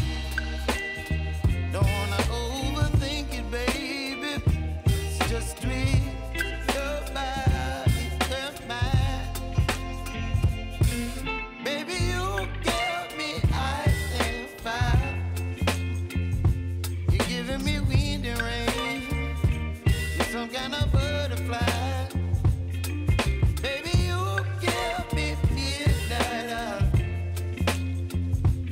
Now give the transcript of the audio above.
Don't wanna overthink it, baby. It's just dream your body, your mind. Baby, you give me ice and fire. You're giving me wind and rain. You're some kind of butterfly.